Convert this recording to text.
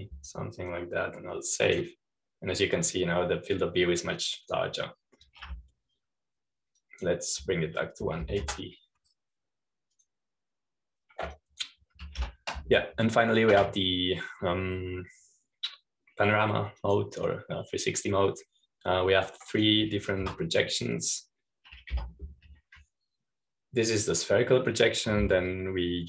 something like that, and I'll save. And as you can see now, the field of view is much larger. Let's bring it back to 180. Yeah, and finally we have the panorama mode or 360 mode. We have 3 different projections. This is the spherical projection. Then we